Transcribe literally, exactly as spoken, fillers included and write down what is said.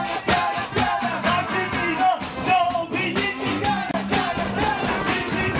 (no speech)